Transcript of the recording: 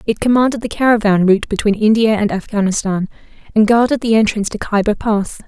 It commanded the caravan route between India and Afghanistan and guarded the entrance to Khyber Pass.